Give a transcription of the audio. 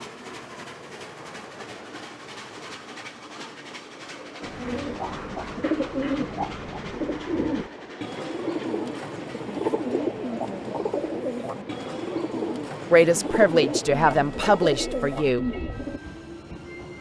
Greatest privilege to have them published for you.